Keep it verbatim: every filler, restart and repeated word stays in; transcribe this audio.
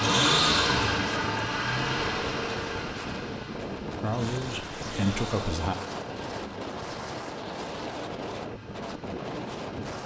Trousers. Quem me chocar com os ratos.